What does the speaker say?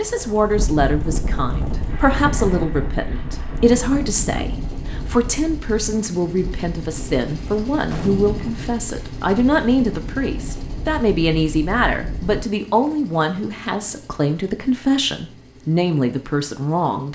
Mrs. Wardour's letter was kind, perhaps a little repentant. It is hard to say, for 10 persons will repent of a sin for one who will confess it. I do not mean to the priest. That may be an easy matter, but to the only one who has claim to the confession, namely the person wronged.